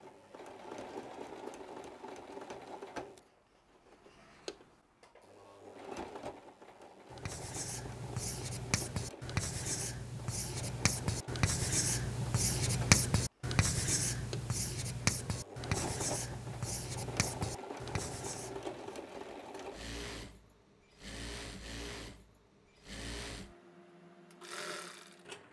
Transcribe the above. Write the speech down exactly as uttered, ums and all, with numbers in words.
(no speech)